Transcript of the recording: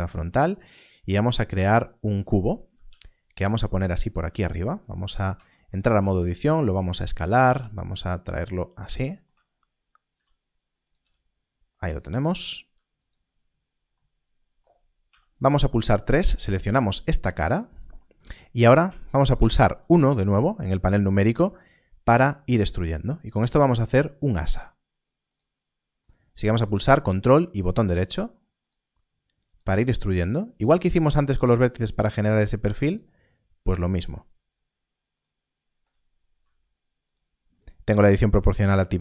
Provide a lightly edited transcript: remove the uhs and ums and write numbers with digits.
frontal y vamos a crear un cubo que vamos a poner así por aquí arriba. Vamos a entrar a modo edición, lo vamos a escalar, vamos a traerlo así. Ahí lo tenemos. Vamos a pulsar 3, seleccionamos esta cara y ahora vamos a pulsar 1 de nuevo en el panel numérico para ir extruyendo. Y con esto vamos a hacer un asa. Así que vamos a pulsar control y botón derecho para ir extruyendo. Igual que hicimos antes con los vértices para generar ese perfil, pues lo mismo. Tengo la edición proporcional activada.